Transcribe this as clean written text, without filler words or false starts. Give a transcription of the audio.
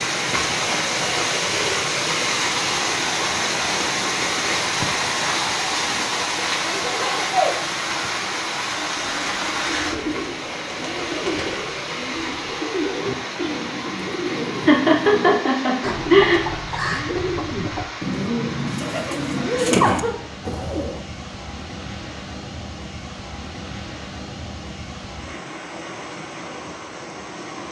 (no speech)